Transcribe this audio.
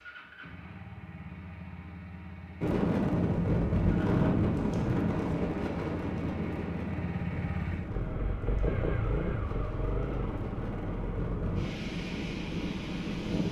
(no speech)